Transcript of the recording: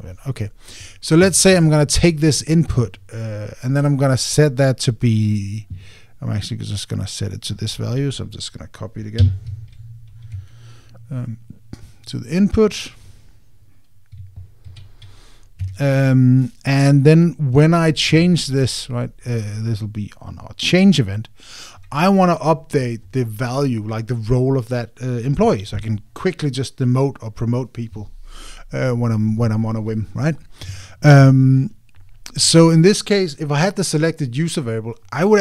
Okay, so let's say I'm going to take this input and then I'm going to set that to be, I'm actually just going to set it to this value, so I'm just going to copy it again to the input. And then when I change this, right, this will be on our change event, I want to update the value, like the role of that employee, so I can quickly just demote or promote people when I'm on a whim, right? So in this case, if I had the selected user variable, I would